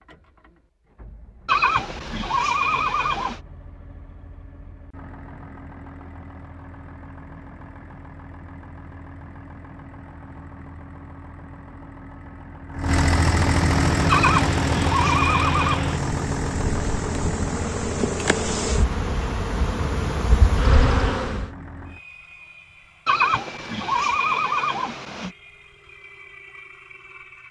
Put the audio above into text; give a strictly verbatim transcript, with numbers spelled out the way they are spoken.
(no speech)